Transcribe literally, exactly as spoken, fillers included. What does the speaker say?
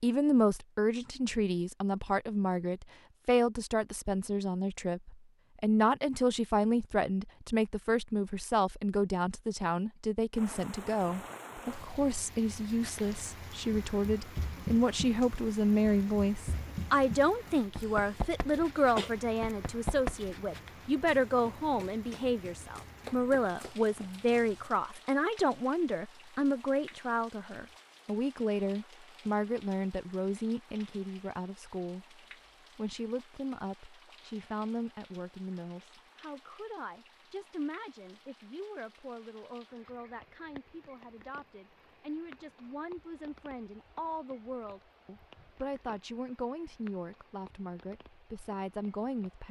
Even the most urgent entreaties on the part of Margaret failed to start the Spencers on their trip, and not until she finally threatened to make the first move herself and go down to the town did they consent to go. "Of course it is useless," she retorted, in what she hoped was a merry voice. "I don't think you are a fit little girl for Diana to associate with. You better go home and behave yourself." Marilla was very cross, and I don't wonder. I'm a great trial to her. A week later, Margaret learned that Rosie and Katie were out of school. When she looked them up, she found them at work in the mills. How could I? Just imagine if you were a poor little orphan girl that kind people had adopted, and you were just one bosom friend in all the world. "But I thought you weren't going to New York," laughed Margaret. "Besides, I'm going with